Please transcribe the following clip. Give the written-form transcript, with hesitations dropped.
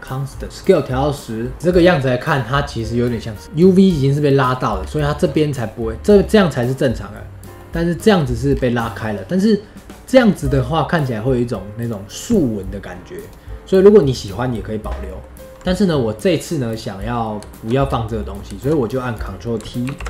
constant scale 调到10，这个样子来看，它其实有点像是 UV 已经是被拉到了，所以它这边才不会，这样才是正常的。但是这样子是被拉开了，但是这样子的话看起来会有一种那种竖纹的感觉，所以如果你喜欢也可以保留。但是呢，我这次呢想要不要放这个东西，所以我就按 Ctrl T，